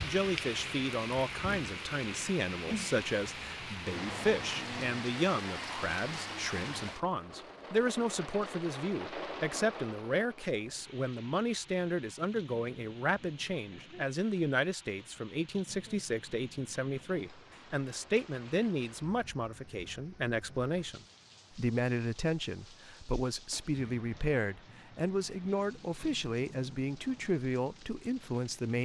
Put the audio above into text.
Jellyfish feed on all kinds of tiny sea animals, such as baby fish and the young of crabs, shrimps, and prawns. There is no support for this view, except in the rare case when the money standard is undergoing a rapid change, as in the United States from 1866 to 1873, and the statement then needs much modification and explanation. Demanded attention, but was speedily repaired, and was ignored officially as being too trivial to influence the main